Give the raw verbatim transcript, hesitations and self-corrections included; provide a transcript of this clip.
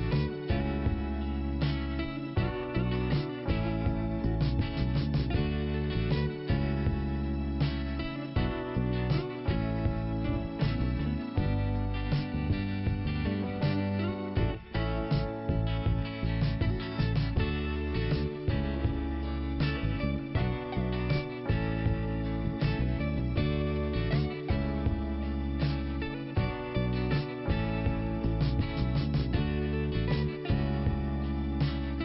(no speech)